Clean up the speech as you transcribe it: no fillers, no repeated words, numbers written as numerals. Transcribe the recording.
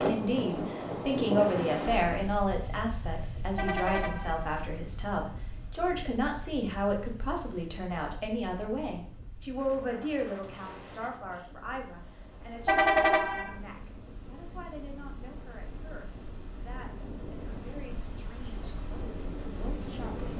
Indeed, thinking over the affair in all its aspects as he dried himself after his tub, George could not see how it could possibly turn out any other way. She wove a dear little cap of starflowers for Ivra, and a chain around her neck. That is why they did not know her at first. That, and her very strange clothing, most shocked